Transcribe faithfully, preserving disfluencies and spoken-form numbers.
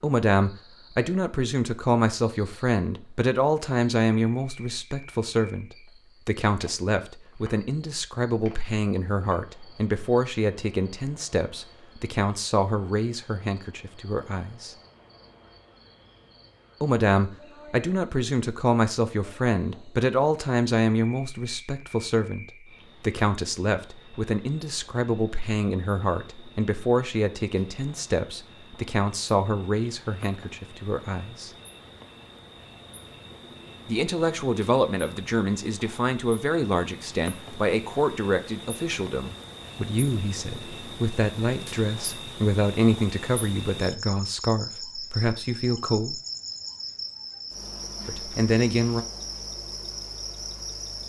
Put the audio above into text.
Oh, madame, I do not presume to call myself your friend, but at all times I am your most respectful servant." The Countess left, with an indescribable pang in her heart, and before she had taken ten steps, the Count saw her raise her handkerchief to her eyes. "Oh, madame, I do not presume to call myself your friend, but at all times I am your most respectful servant." The Countess left, with an indescribable pang in her heart, and before she had taken ten steps, the Count saw her raise her handkerchief to her eyes. The intellectual development of the Germans is defined to a very large extent by a court-directed officialdom. "But you," he said, "with that light dress, and without anything to cover you but that gauze scarf, perhaps you feel cold?" And then again